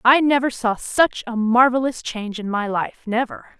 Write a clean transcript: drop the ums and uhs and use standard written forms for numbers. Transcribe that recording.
I never saw such a marvelous change in my life, never.